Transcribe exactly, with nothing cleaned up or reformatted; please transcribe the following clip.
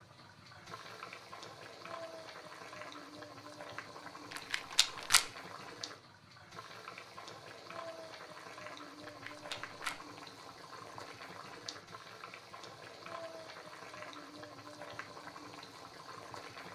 (no speech)